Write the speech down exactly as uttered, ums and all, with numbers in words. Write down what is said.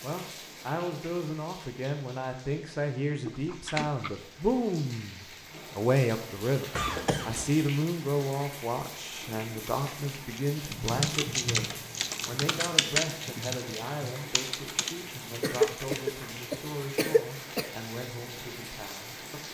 Well, I was dozing off again when I thinks I hears a deep sound of boom away up the river. I see the moon go off watch and the darkness begin to blanket the river. When they got abreast and head of the island, they took sheep and went dropped over to the Missouri shore and went home to the town.